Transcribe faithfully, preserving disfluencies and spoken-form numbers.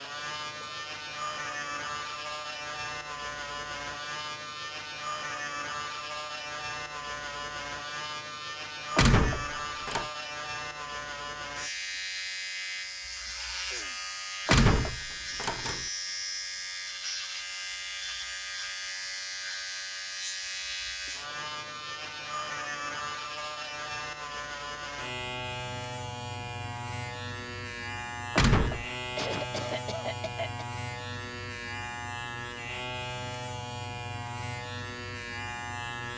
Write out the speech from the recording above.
(no speech)